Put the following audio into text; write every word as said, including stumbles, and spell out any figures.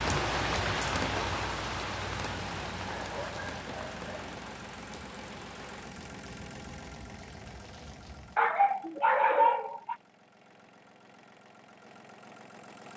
(no speech)